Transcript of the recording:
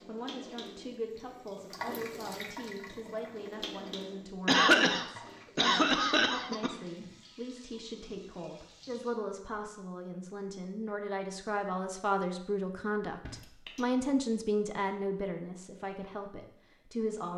When one has drunk 2 good cupfuls of elder flower tea, 'tis likely enough one goes into work. Nicely, least he should take cold. As little as possible against Linton, nor did I describe all his father's brutal conduct, my intentions being to add no bitterness, if I could help it, to his